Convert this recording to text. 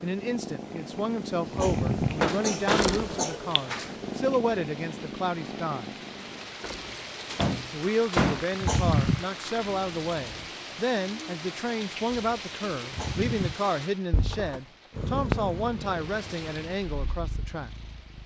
In an instant he had swung himself over and was running down the roofs of the cars, silhouetted against the cloudy sky. The wheels of the abandoned car knocked several out of the way. Then, as the train swung about the curve, leaving the car hidden in the shed, Tom saw one tire resting at an angle across the track.